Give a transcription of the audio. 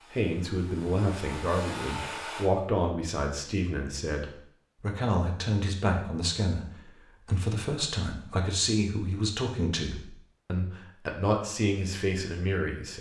Haynes, who had been laughing guardedly, walked on beside Stephen and said, Rakhal had turned his back on the scanner, and for the first time I could see who he was talking to. And at not seeing his face in a mirror, he said,